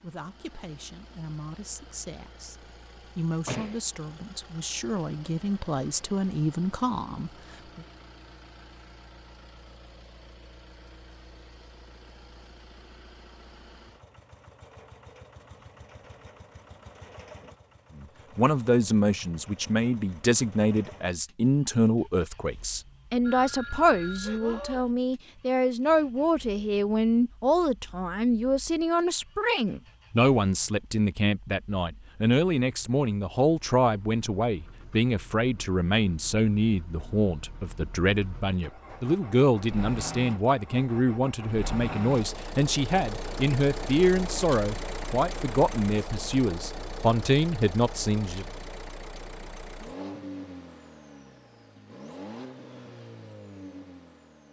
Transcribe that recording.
With occupation and a modest success, emotional disturbance was surely giving place to an even calm. One of those emotions which may be designated as internal earthquakes. And I suppose you will tell me there is no water here when all the time you are sitting on a spring. No one slept in the camp that night, and early next morning the whole tribe went away, being afraid to remain so near the haunt of the dreaded Bunyip. The little girl didn't understand why the kangaroo wanted her to make a noise, and she had, in her fear and sorrow, quite forgotten their pursuers. Fantine had not seen Jip.